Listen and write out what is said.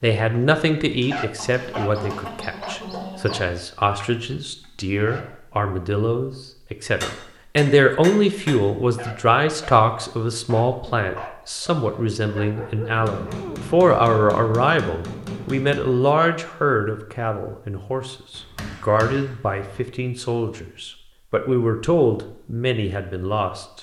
They had nothing to eat except what they could catch, such as ostriches, deer, armadillos, etc. And their only fuel was the dry stalks of a small plant, somewhat resembling an aloe. Before our arrival, we met a large herd of cattle and horses, guarded by 15 soldiers. But we were told many had been lost,